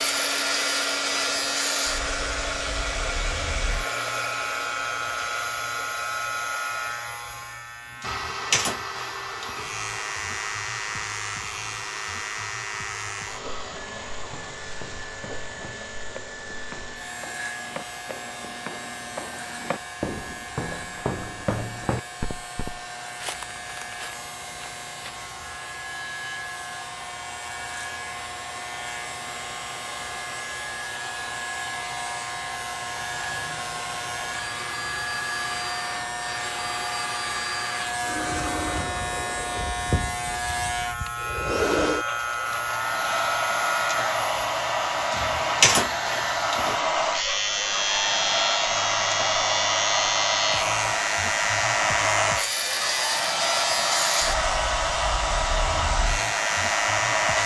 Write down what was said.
(no speech)